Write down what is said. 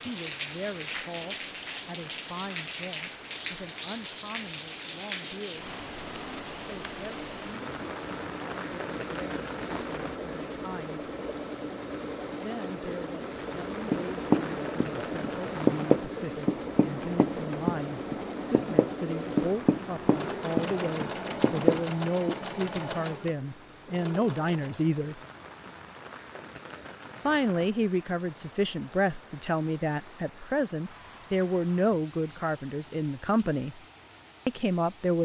He was very tall, had a fine chin, with an uncommonly long beard, so very evident that he was a rare specimen of his kind. Then there was the 7 days' war in the Central and Union Pacific campaign in lines. This meant sitting bolt upright all the way, for there were no sleeping cars then, and no diners either. Finally he recovered sufficient breath to tell me that at present there were no good carpenters in the company. When I came up there was